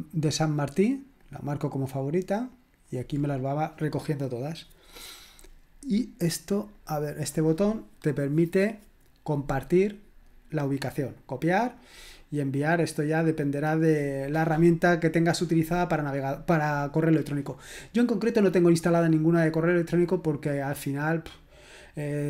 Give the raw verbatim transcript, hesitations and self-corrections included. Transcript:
de San Martín, la marco como favorita y aquí me las va recogiendo todas. Y esto, a ver, este botón te permite compartir la ubicación, copiar y enviar. Esto ya dependerá de la herramienta que tengas utilizada para navegar, para correo electrónico. Yo en concreto no tengo instalada ninguna de correo electrónico porque al final eh,